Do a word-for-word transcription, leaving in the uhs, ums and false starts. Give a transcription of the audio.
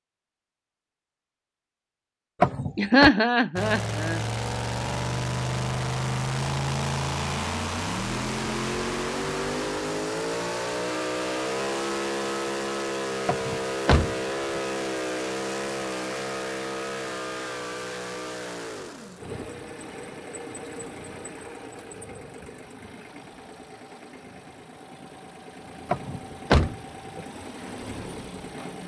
(no speech)